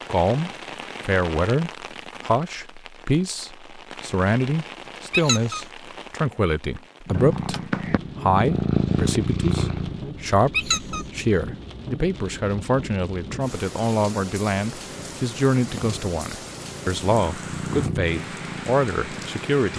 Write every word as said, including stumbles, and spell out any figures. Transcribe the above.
calm, fair weather, hush, peace, serenity, stillness, tranquility. Abrupt, high, precipitous, sharp, sheer. The papers had unfortunately trumpeted all over the land his journey to Costaguana. There's love, good faith, order, security,